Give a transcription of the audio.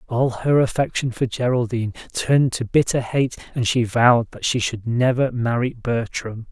All her affection for Geraldine turned to bitter hate, and she vowed that she should never marry Bertram.